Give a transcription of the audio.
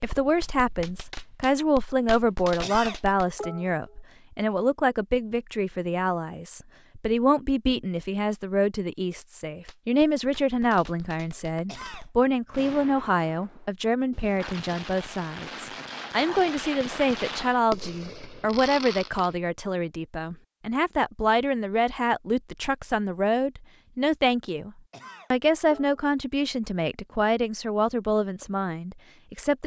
If the worst happens, Kaiser will fling overboard a lot of ballast in Europe, and it will look like a big victory for the Allies. But he won't be beaten if he has the road to the east safe. Your name is Richard Hanau, Blenkiron said. Born in Cleveland, Ohio, of German parentage on both sides. I am going to see them safe at Chalalji, or whatever they call the artillery depot. And have that blighter in the red hat loot the trucks on the road? No thank you. I guess I've no contribution to make to quieting Sir Walter Bullivant's mind, except